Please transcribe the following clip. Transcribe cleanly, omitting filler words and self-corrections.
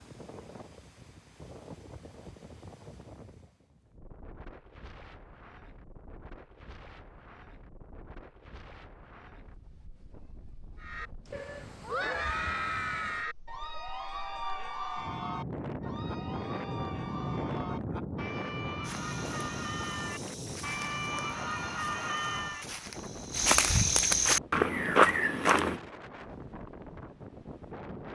(no speech)